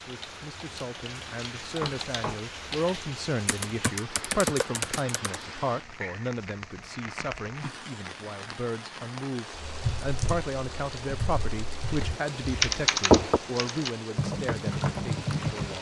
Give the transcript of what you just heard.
with Mr. Sultan and Sir Nathaniel were all concerned in the issue, partly from kindness of heart, for none of them could see suffering, even of wild birds, unmoved, and partly on account of their property, which had to be protected, or ruin would stare them in the face before long.